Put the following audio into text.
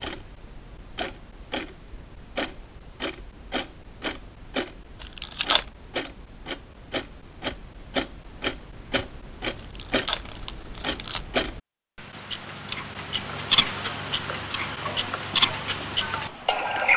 (no speech)